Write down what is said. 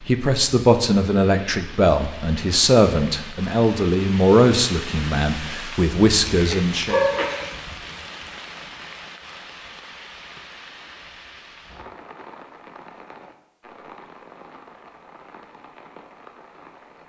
He pressed the button of an electric bell, and his servant, an elderly, morose-looking man with whiskers and shaved.